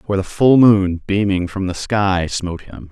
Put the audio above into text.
where the full moon beaming from the sky smote him.